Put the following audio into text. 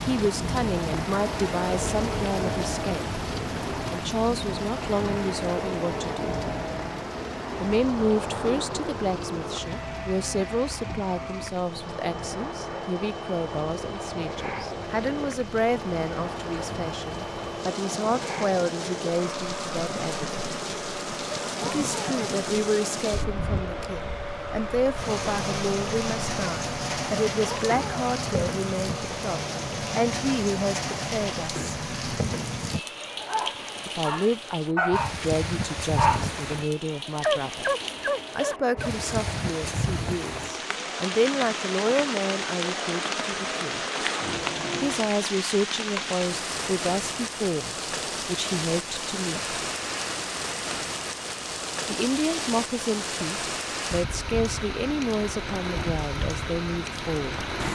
He was cunning and might devise some plan of escape, and Charles was not long in resolving what to do. The men moved first to the blacksmith shop, where several supplied themselves with axes, heavy crowbars, and sledges. Hudden was a brave man after his fashion, but his heart quailed as he gazed into that advantage. It is true that we were escaping from the king, and therefore by the law we must die. But it was Blackheart here who made the plot, and he who has betrayed us. If I live, I will yet drag you to justice for the murder of my brother. I spoke him softly as he is, and then like a loyal man I reported to the king. His eyes were searching the forest for dusky forms, which he hoped to meet. The Indians' moccasined feet made scarcely any noise upon the ground as they moved forward.